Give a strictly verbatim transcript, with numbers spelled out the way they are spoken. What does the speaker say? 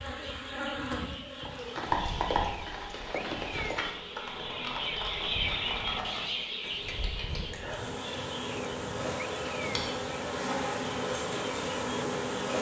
(no speech)